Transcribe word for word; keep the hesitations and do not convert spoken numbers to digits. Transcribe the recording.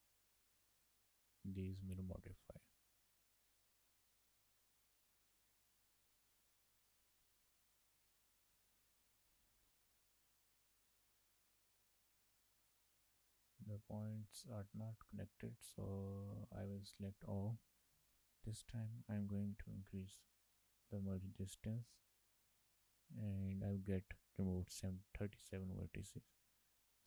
these will modify. The points are not connected, so I will select O. This time I'm going to increase the merge distance and I'll get removed thirty-seven vertices.